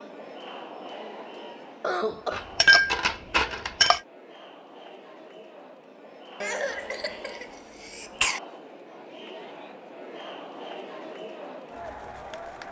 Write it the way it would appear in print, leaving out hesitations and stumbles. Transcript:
(no speech)